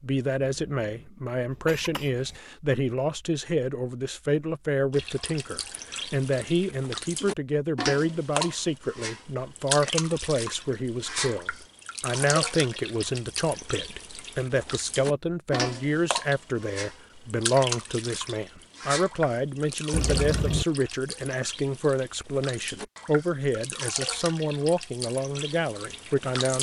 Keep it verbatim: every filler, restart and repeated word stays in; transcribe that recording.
Be that as it may, my impression is that he lost his head over this fatal affair with the tinker, and that he and the keeper together buried the body secretly, not far from the place where he was killed. I now think it was in the chalk pit, and that the skeleton found years after there belonged to this man. I replied, mentioning the death of Sir Richard and asking for an explanation. Overhead, as if someone walking along the gallery, which I now